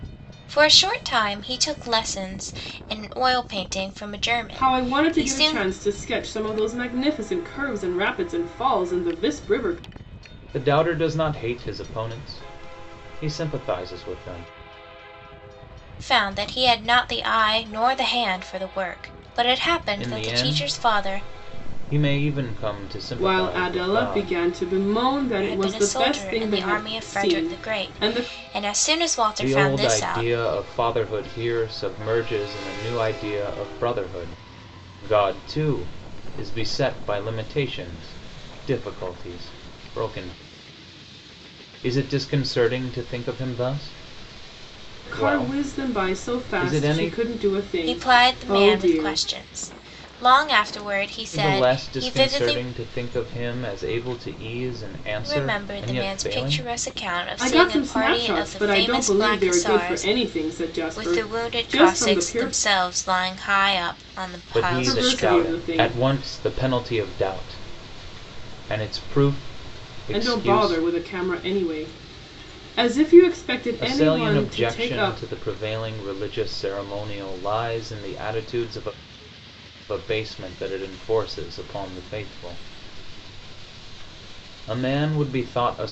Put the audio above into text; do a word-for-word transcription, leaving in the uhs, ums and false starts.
For a short time he took lessons in oil painting from a German. How I wanted to he get soon... a chance to sketch some of those magnificent curves and rapids and falls in the Visp River. The doubter does not hate his opponents. He sympathizes with them. Found that he had not the eye nor the hand for the work, but it happened in that the, the end, teacher's father... He may even come to sympathize. While Adela began to bemoan that it was the best thing they had seen. Frederick the Great. And, the, and as soon as Walter found this out... The old idea of fatherhood here submerges in a new idea of brotherhood. God, too, is beset by limitations, difficulties, broken. Is it disconcerting to think of him thus? Car well, whizzed them by so fast that she couldn't do a thing. He plied the man oh, with questions. Long afterward, he said, Even less disconcerting he to think of him as able to ease and answer, remembered the man's failing? picturesque account of seeing a party of the famous black hussars with the wounded Cossacks the themselves lying high up on the but piles of straw. At once the penalty of doubt, and its proof, excuse, and don't bother with a camera anyway. As if you expected anyone to take up... A salient objection to the prevailing religious ceremonial lies in the attitudes of a abasement that it enforces upon the faithful. A man would be thought a